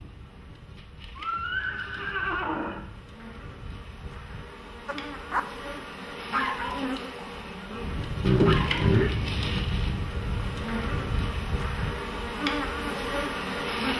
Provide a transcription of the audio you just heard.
(no speech)